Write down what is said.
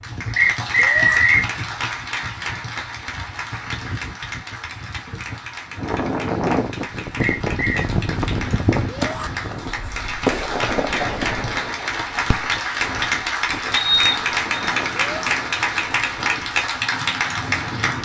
(no speech)